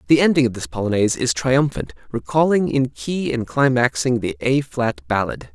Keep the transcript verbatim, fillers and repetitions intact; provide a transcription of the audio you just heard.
The ending of this Polonaise is triumphant, recalling in key and climaxing the A-flat ballad.